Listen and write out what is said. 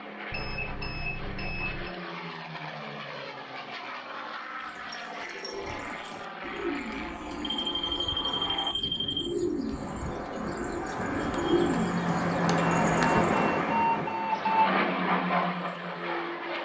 (no speech)